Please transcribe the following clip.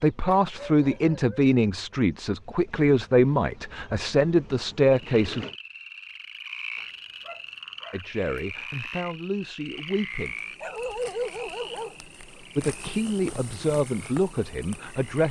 They passed through the intervening streets as quickly as they might, ascended the staircase of Jerry, and found Lucy weeping. With a keenly observant look at him, addressed